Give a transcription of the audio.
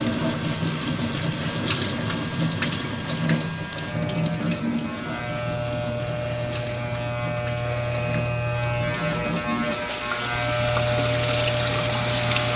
(no speech)